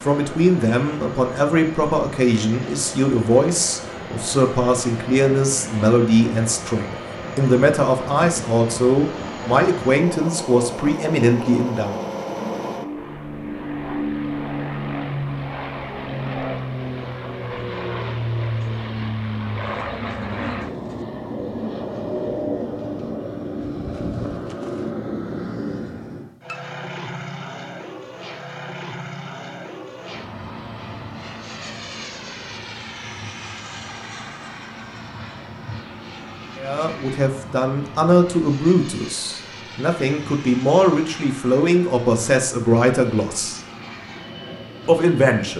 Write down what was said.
From between them, upon every proper occasion, issued a voice of surpassing clearness, melody and strength. In the matter of eyes also, my acquaintance was preeminently endowed. Would have done honor to a Brutus. Nothing could be more richly flowing or possess a brighter gloss. Of invention.